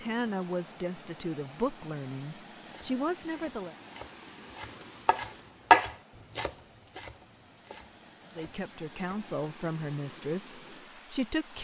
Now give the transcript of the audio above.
Tana was destitute of book learning, she was nevertheless. They kept her counsel from her mistress. She took